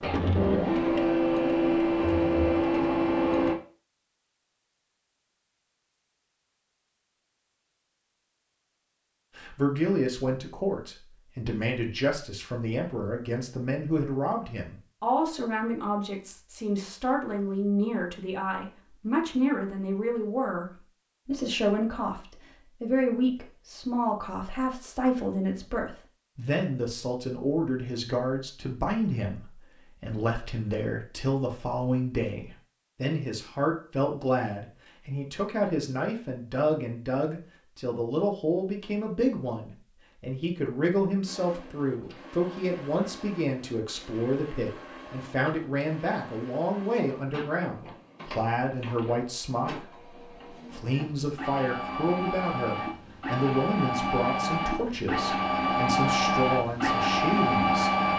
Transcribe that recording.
Virgilius went to court and demanded justice from the emperor against the men who had robbed him. All surrounding objects seemed startlingly near to the eye, much nearer than they really were. Mrs. Sherwin coughed, a very weak, small cough, half stifled in its birth. Then the Sultan ordered his guards to bind him, and left him there till the following day. Then his heart felt glad, and he took out his knife and dug till the little hole became a big one, and he could wriggle himself through, so he at once began to explore the pit, and found it ran back a long way underground. Clad in her white smock, flames of fire curled about her, and the Romans brought some torches, and some straw and some shavings,